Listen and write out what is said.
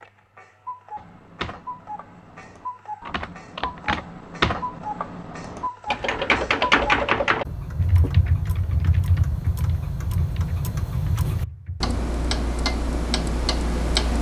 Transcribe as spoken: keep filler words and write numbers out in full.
(no speech)